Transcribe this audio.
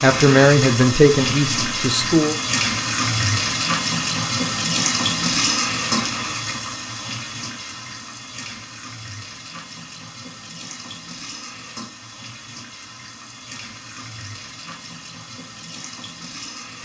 After Mary had been taken east to school,